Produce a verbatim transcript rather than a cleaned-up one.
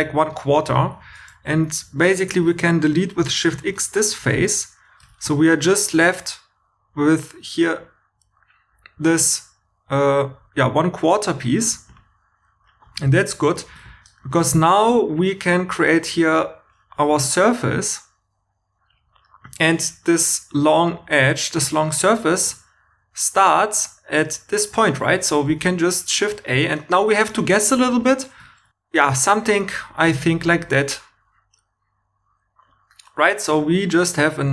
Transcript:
like one quarter. And basically we can delete with Shift X this face. So we are just left with here this uh, yeah one quarter piece. And that's good, because now we can create here our surface. And this long edge, this long surface starts at this point, right? So we can just Shift A, and now we have to guess a little bit. Yeah, something I think like that. Right, so we just have a